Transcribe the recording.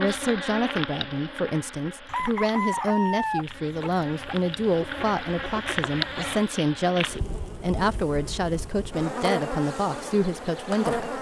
was Sir Jonathan Brandon, for instance, who ran his own nephew through the lungs in a duel fought in a paroxysm of sentient jealousy, and afterwards shot his coachman dead upon the box through his coach window.